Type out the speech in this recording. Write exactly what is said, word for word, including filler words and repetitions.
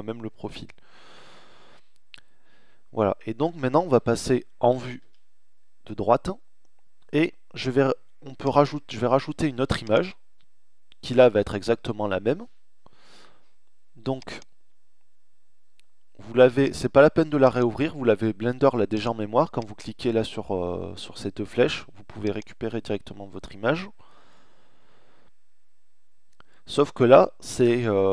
même le profil. Voilà, et donc maintenant on va passer en vue de droite et je vais, on peut rajouter, je vais rajouter une autre image qui là va être exactement la même. Donc vous l'avez, c'est pas la peine de la réouvrir, vous l'avez, Blender l'a déjà en mémoire. Quand vous cliquez là sur, euh, sur ces deux flèches, vous pouvez récupérer directement votre image. Sauf que là, c'est euh,